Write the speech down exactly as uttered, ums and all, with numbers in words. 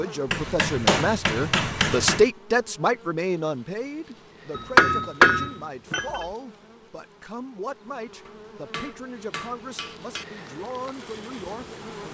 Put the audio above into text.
Of Professor McMaster, the state debts might remain unpaid, the credit of the nation might fall, but come what might, the patronage of Congress must be drawn from New York